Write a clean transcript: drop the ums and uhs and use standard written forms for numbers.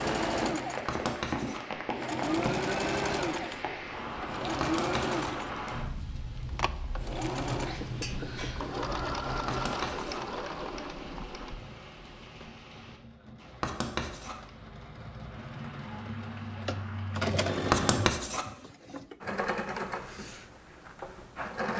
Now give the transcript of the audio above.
(no speech)